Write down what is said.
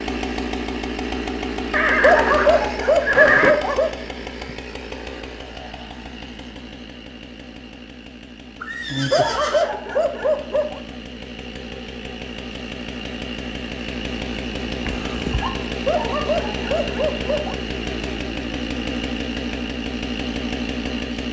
(no speech)